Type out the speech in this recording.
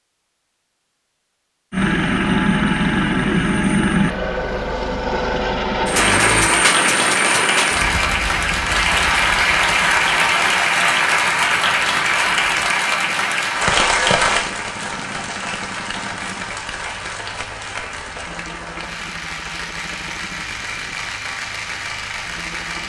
(no speech)